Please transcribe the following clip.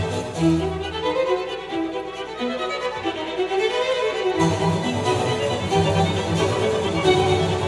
(no speech)